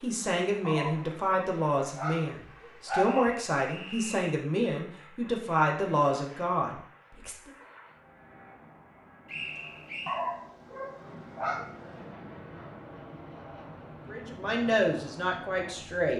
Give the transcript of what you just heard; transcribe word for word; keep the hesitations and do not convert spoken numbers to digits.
he sang of men who defied the laws of men. Still more exciting, he sang of men who defied the laws of God. The bridge of my nose is not quite straight.